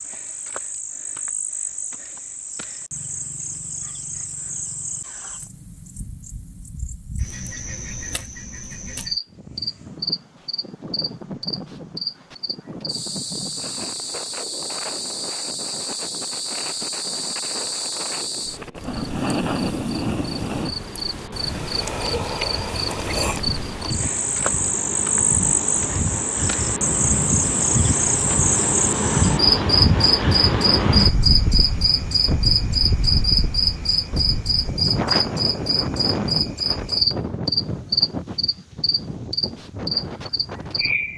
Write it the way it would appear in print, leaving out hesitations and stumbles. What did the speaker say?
(no speech)